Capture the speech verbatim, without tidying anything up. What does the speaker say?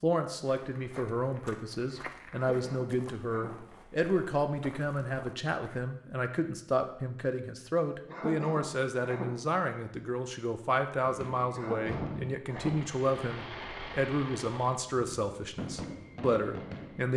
Florence selected me for her own purposes, and I was no good to her. Edward called me to come and have a chat with him, and I couldn't stop him cutting his throat. Leonora says that I've been desiring that the girl should go five thousand miles away and yet continue to love him. Edward was a monster of selfishness. Letter. And